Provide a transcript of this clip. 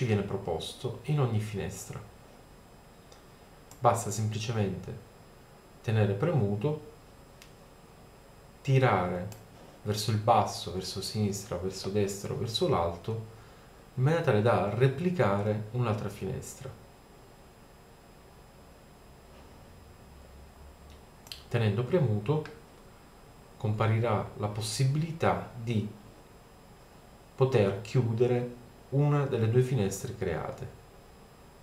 ci viene proposto in ogni finestra. Basta semplicemente tenere premuto, tirare verso il basso, verso sinistra, verso destra o verso l'alto, in maniera tale da replicare un'altra finestra. Tenendo premuto comparirà la possibilità di poter chiudere una delle due finestre create.